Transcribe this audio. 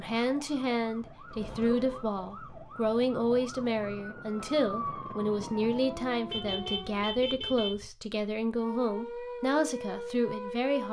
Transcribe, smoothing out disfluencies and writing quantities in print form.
Hand to hand, they threw the ball, growing always the merrier, until, when it was nearly time for them to gather the clothes together and go home, Nausicaa threw it very hard